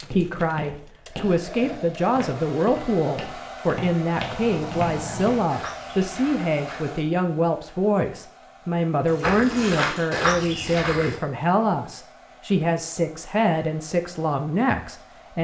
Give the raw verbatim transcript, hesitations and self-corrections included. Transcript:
he cried, to escape the jaws of the whirlpool, for in that cave lies Scylla, the sea hag with the young whelp's voice. My mother warned me of her ere we sailed away from Hellas. She has six head and six long necks,